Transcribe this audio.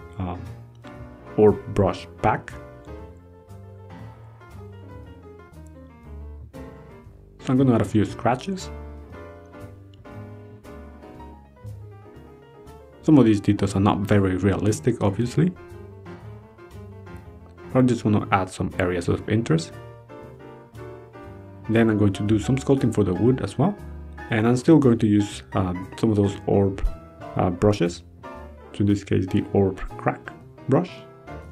or brush back. So I'm going to add a few scratches. Some of these details are not very realistic, obviously. I just want to add some areas of interest. Then I'm going to do some sculpting for the wood as well. And I'm still going to use some of those orb brushes. So in this case, the orb crack brush.